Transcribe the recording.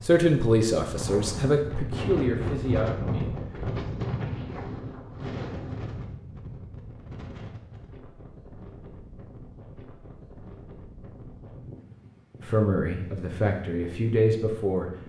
Certain police officers have a peculiar physiognomy. Infirmary of the factory a few days before,